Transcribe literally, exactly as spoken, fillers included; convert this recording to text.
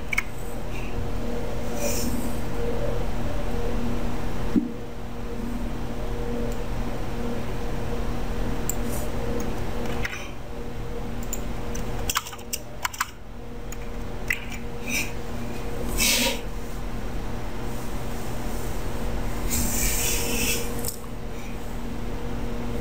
(no speech)